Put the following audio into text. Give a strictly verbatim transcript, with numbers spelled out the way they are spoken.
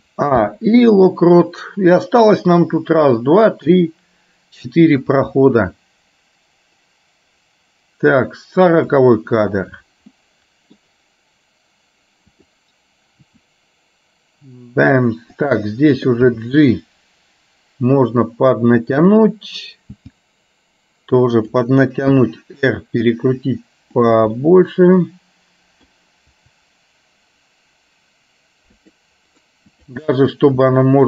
А, и локрот. И осталось нам тут раз, два, три, четыре прохода. Так, сороковой кадр. Бэм. Так, здесь уже G можно поднатянуть. Тоже поднатянуть R, перекрутить побольше. Даже чтобы она может